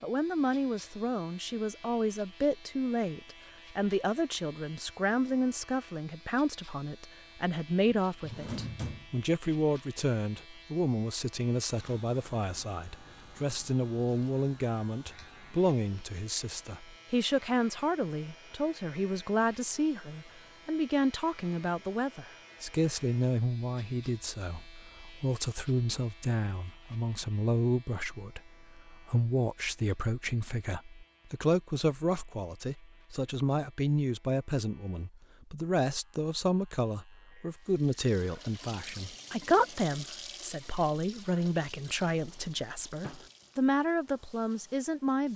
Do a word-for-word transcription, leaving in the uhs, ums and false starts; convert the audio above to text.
But when the money was thrown she was always a bit too late, and the other children, scrambling and scuffling, had pounced upon it and had made off with it. When Geoffrey Ward returned, a woman was sitting in a settle by the fireside, dressed in a warm woolen garment belonging to his sister. He shook hands heartily, told her he was glad to see her, and began talking about the weather. Scarcely knowing why he did so, Walter threw himself down among some low brushwood and watched the approaching figure. The cloak was of rough quality, such as might have been used by a peasant woman, but the rest, though of sombre colour, were of good material and fashion. "I got them," said Polly, running back in triumph to Jasper. "The matter of the plums isn't my